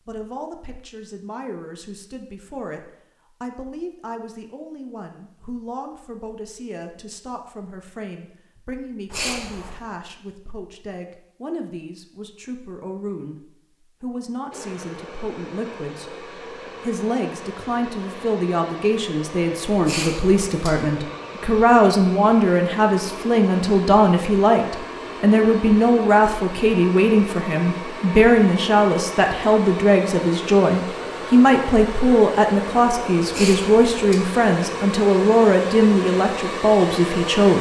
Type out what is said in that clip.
but of all the picture's admirers who stood before it, I believed I was the only one who longed for Boadicea to stop from her frame, bringing me corned beef hash with poached egg. One of these was Trooper O'Roon, who was not seasoned to potent liquids. His legs declined to fulfill the obligations they had sworn to the police department. Carouse and wander and have his fling until dawn if he liked, and there would be no wrathful Katy waiting for him, bearing the chalice that held the dregs of his joy. He might play pool at McCloskey's with his roistering friends until Aurora dimmed the electric bulbs if he chose.